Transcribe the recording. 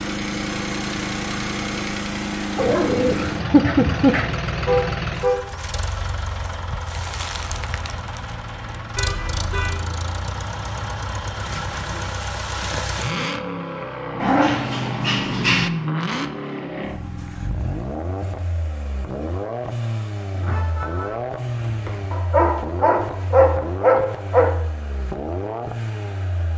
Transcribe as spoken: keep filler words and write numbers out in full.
(no speech)